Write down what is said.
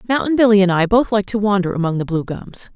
Mountain Billy and I both like to wander among the blue gums.